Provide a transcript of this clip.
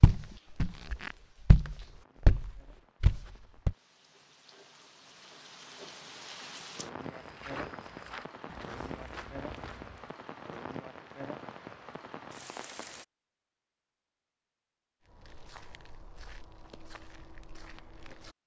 (no speech)